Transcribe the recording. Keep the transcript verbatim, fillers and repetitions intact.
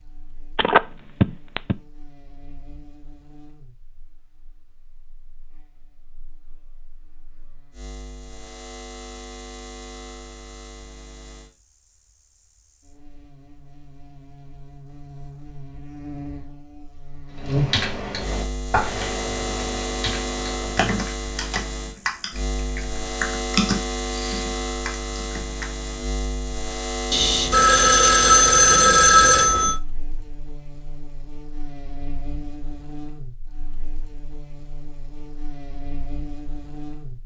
(no speech)